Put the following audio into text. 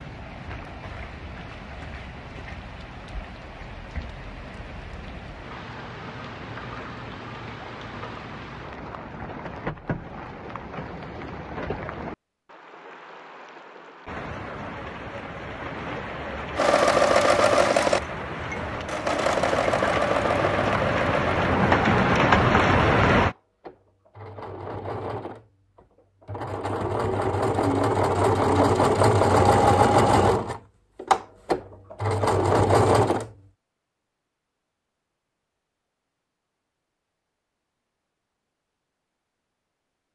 (no speech)